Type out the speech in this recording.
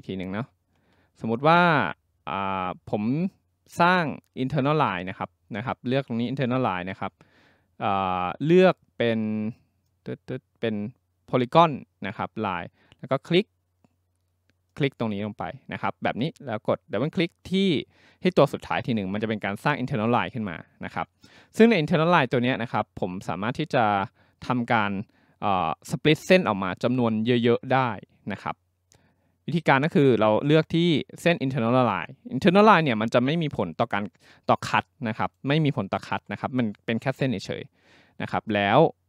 ทีหนึ่งเนาะสมมุติว่าผมสร้าง internal line นะครับเลือกตรงนี้ internal line นะครับเลือกเป็น polygon นะครับ line แล้วก็คลิกตรงนี้ลงไปนะครับแบบนี้แล้วกดดับเบิลคลิกที่ตัวสุดท้ายทีหนึ่งมันจะเป็นการสร้าง internal line ขึ้นมานะครับซึ่งใน internal line ตัวนี้นะครับผมสามารถที่จะทำการsplit เส้นออกมาจำนวนเยอะๆได้นะครับวิธีการก็คือเราเลือกที่เส้น internal line เนี่ยมันจะไม่มีผลต่อคัทนะครับไม่มีผลต่อคัทนะครับมันเป็นแค่เส้นเฉยๆนะครับแล้ว